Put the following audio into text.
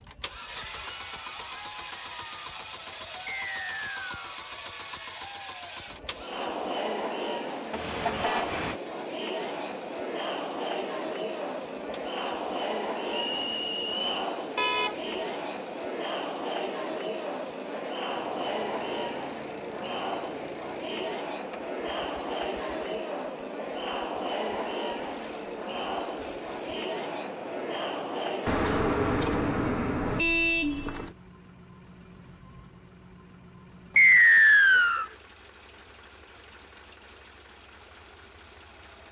(no speech)